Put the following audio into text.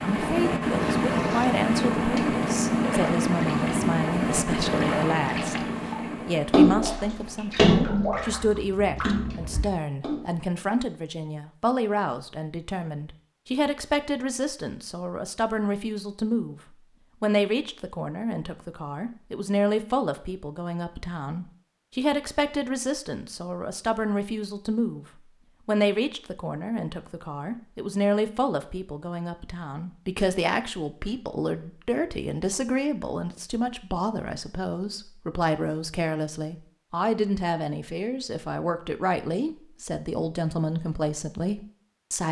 I'm afraid Rose wouldn't quite answer the purpose, said his mamma, smiling especially relaxed. Yet we must think of something. She stood erect and stern and confronted Virginia, fully roused and determined. She had expected resistance or a stubborn refusal to move. When they reached the corner and took the car, it was nearly full of people going uptown. She had expected resistance or a stubborn refusal to move. When they reached the corner and took the car, it was nearly full of people going uptown, because the actual people are dirty and disagreeable, and it's too much bother, I suppose, replied Rose carelessly. I didn't have any fears if I worked it rightly, said the old gentleman complacently.